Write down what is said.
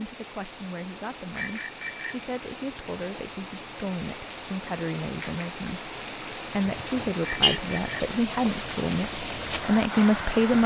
To the question where he got the money, he said that he had told her that he had stolen it from Katerina Ivanovna, and that he had replied to that he hadn't stolen it, and that he must pay the money